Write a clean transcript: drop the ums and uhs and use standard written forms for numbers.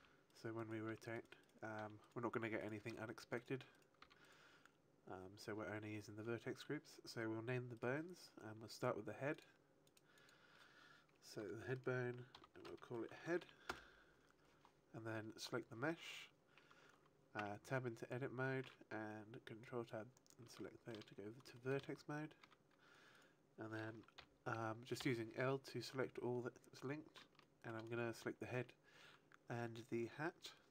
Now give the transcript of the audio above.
So when we rotate, we're not going to get anything unexpected. So we're only using the vertex groups. So we'll name the bones, and we'll start with the head. So the head bone, and we'll call it head. And then select the mesh, tab into edit mode, and control tab and select there to go over to vertex mode. And then just using L to select all that's linked, and I'm going to select the head and the hat.